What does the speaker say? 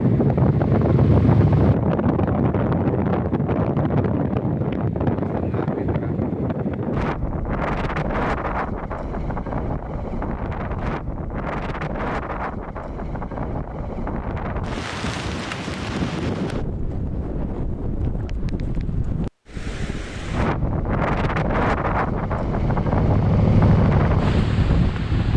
(no speech)